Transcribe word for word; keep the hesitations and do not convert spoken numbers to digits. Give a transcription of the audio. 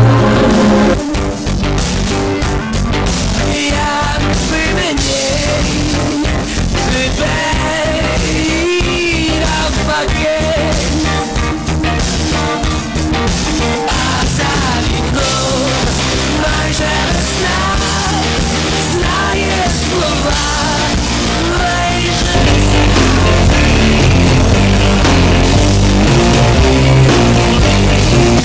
Jakby mniej wybierał bagień, a zawinął majże sna, znaje słowa.